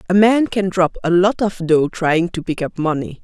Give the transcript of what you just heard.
A man can drop a lot of dough trying to pick up money.